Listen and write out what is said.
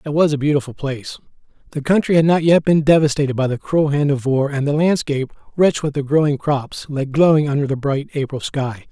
It was a beautiful place. The country had not yet been devastated by the cruel hand of war, and the landscape, rich with the growing crops, lay glowing under the bright April sky.